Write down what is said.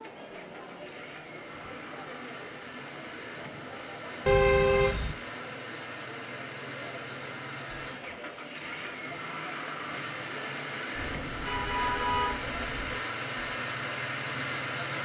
(no speech)